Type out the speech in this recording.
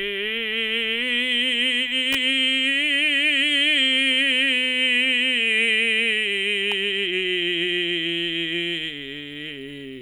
(no speech)